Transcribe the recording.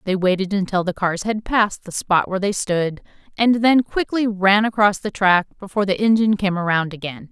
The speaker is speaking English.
They waited until the cars had passed the spot where they stood, and then quickly ran across the track before the engine came around again.